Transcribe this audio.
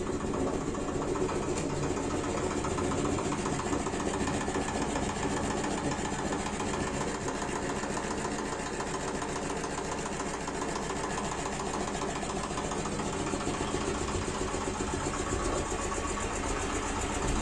(no speech)